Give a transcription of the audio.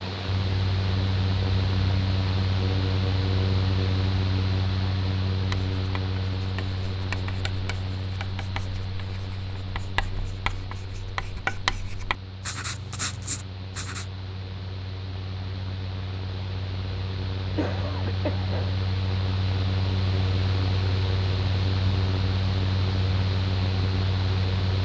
(no speech)